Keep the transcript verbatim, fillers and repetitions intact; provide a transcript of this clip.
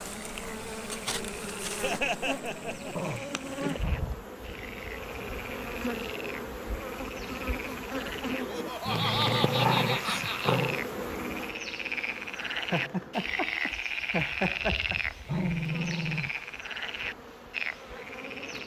(no speech)